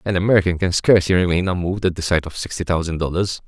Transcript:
An American can scarcely remain unmoved at the sight of $60,000.